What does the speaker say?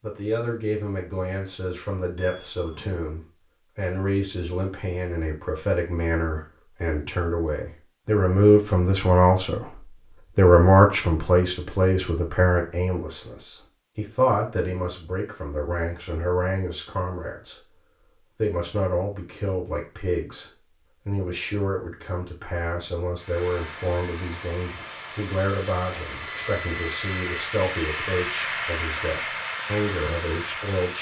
but the other gave him a glance as from the depths of a tomb. Van raised his limp hand in a prophetic manner and turned away. They were moved from this one also. They were marched from place to place with apparent aimlessness. He thought that he must break from the ranks and harangue his comrades. They must not all be killed like pigs, and he was sure it would come to pass unless they were informed of these dangers. He glared about him, expecting to see the stealthy approach of his death. Anger of a spoiled